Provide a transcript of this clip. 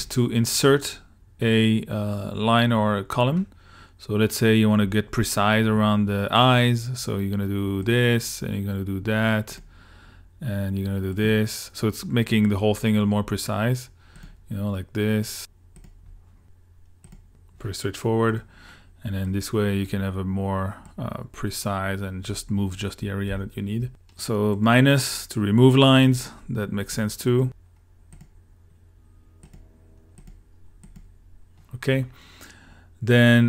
to insert a line or a column. So let's say you want to get precise around the eyes. So you're going to do this, and you're going to do that, and you're going to do this. So it's making the whole thing a little more precise, you know, like this. Pretty straightforward. And then this way you can have a more precise and just move just the area that you need. So minus to remove lines, that makes sense too. Okay, then